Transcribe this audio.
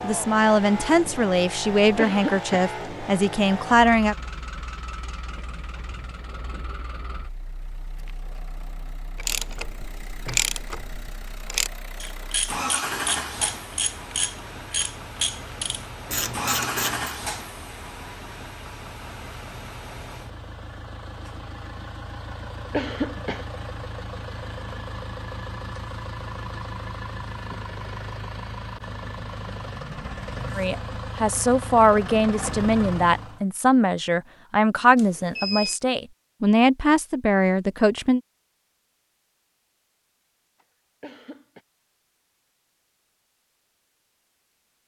With a smile of intense relief, she waved her handkerchief as he came clattering up. Has so far regained its dominion that, in some measure, I am cognizant of my state. When they had passed the barrier, the coachman